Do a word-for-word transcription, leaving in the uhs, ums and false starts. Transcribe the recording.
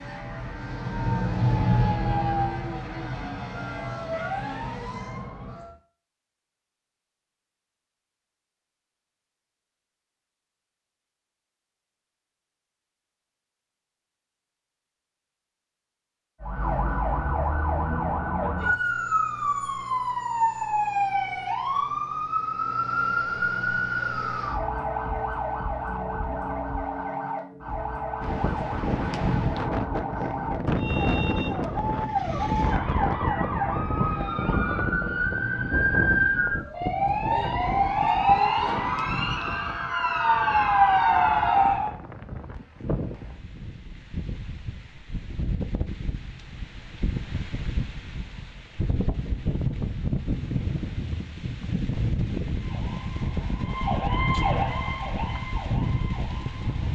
(no speech)